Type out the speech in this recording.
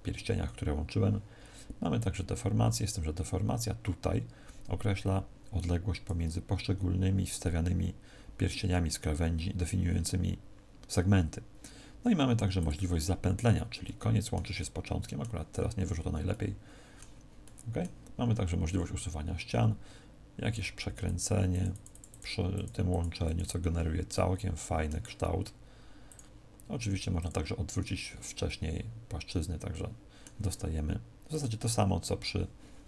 pierścieniach, które łączyłem. Mamy także deformację, z tym, że deformacja tutaj określa odległość pomiędzy poszczególnymi wstawianymi pierścieniami z krawędzi definiującymi segmenty. No i mamy także możliwość zapętlenia, czyli koniec łączy się z początkiem, akurat teraz nie wyszło to najlepiej. Okay? Mamy także możliwość usuwania ścian, jakieś przekręcenie przy tym łączeniu, co generuje całkiem fajny kształt. Oczywiście można także odwrócić wcześniej płaszczyzny, także dostajemy w zasadzie to samo, co przy